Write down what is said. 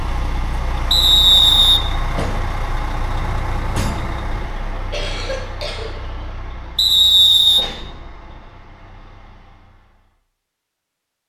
(no speech)